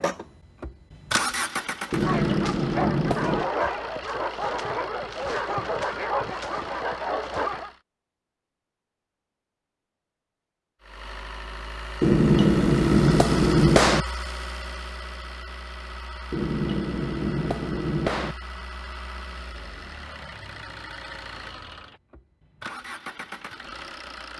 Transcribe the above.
(no speech)